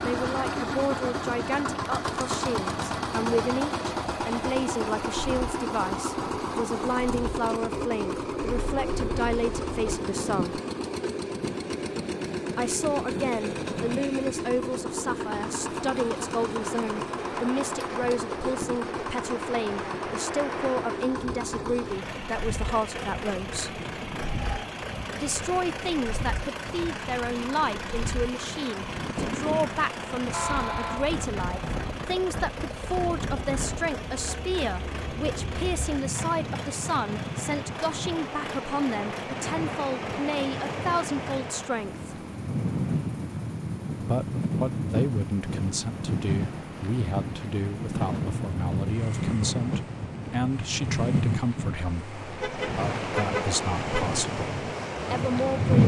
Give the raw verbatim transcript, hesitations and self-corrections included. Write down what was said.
They were like a border of gigantic up-cross shields, and within each, emblazoned like a shield's device, was a blinding flower of flame, the reflected, dilated face of the sun. I saw again the luminous ovals of sapphire studding its golden zone, the mystic rows of pulsing petal flame, the still core of incandescent ruby that was the heart of that rose. Destroy things that could feed their own life into a machine to draw back from the sun a greater life, things that could forge of their strength a spear which, piercing the side of the sun, sent gushing back upon them a tenfold, nay, a thousandfold strength. But what they wouldn't consent to do, we had to do without the formality of consent, and she tried to comfort him, but that was not possible. Evermore